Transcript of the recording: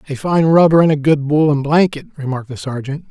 "A fine rubber and a good woolen blanket," remarked the sergeant.